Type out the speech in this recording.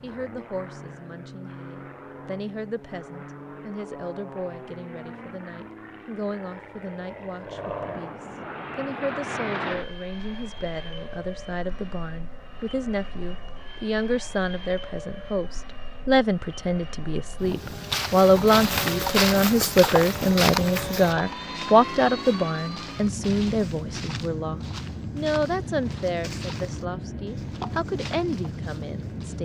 He heard the horses munching hay. Then he heard the peasant and his elder boy getting ready for the night, and going off for the night watch with the beasts. Then he heard the soldier arranging his bed on the other side of the barn, with his nephew, the younger son of their peasant host. Levin pretended to be asleep, while Oblonsky, putting on his slippers and lighting a cigar, walked out of the barn, and soon their voices were lost. "No, that's unfair," said Veslovsky. "How could envy come in?"